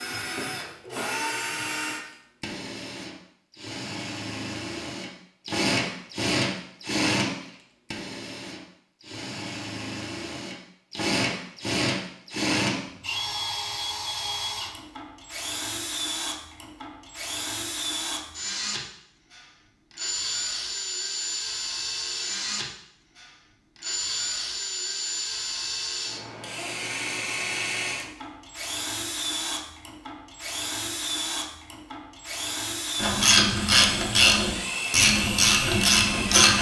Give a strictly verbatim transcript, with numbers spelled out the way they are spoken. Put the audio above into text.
(no speech)